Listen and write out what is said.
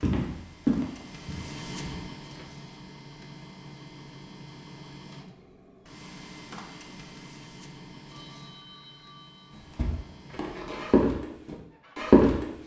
(no speech)